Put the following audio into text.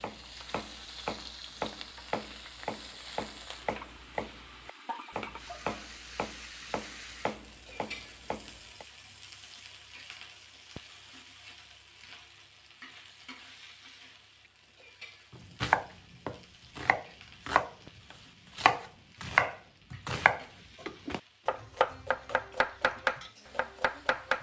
(no speech)